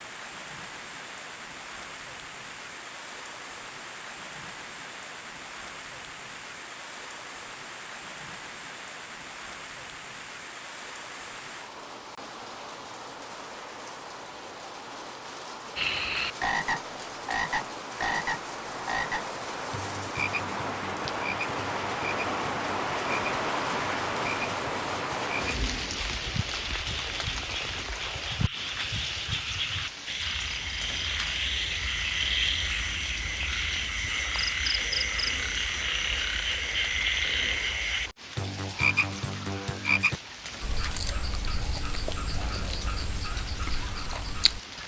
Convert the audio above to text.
(no speech)